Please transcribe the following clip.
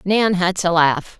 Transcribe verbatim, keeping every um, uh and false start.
Nan had to laugh.